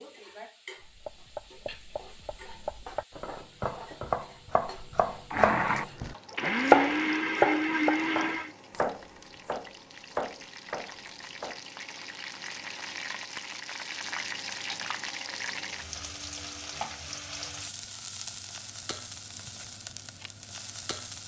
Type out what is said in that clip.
(no speech)